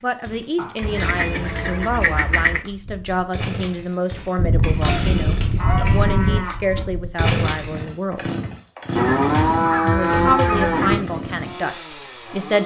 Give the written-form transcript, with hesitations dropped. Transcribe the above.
But of the East Indian islands, Sumbawa, lying east of Java, contains the most formidable volcano, one indeed scarcely without a rival in the world. It was probably of fine volcanic dust. It is said